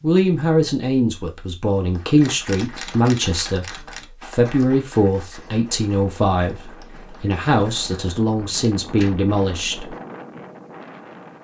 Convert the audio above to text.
William Harrison Ainsworth was born in King Street, Manchester, February 4th, 1805, in a house that has long since been demolished.